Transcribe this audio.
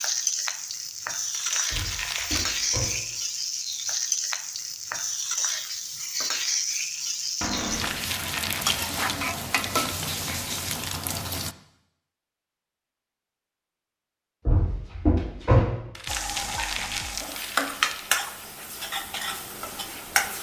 (no speech)